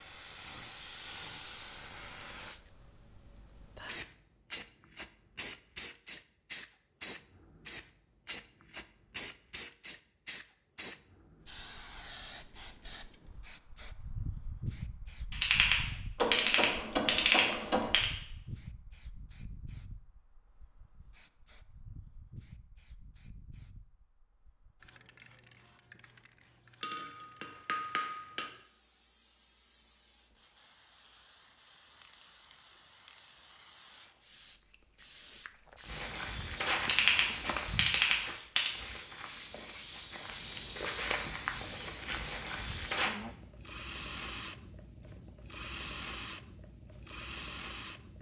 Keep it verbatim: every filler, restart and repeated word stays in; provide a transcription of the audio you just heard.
(no speech)